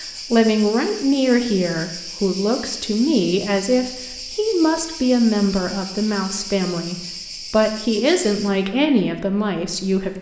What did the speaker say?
living right near here, who looks to me as if he must be a member of the mouse family, but he isn't like any of the mice you have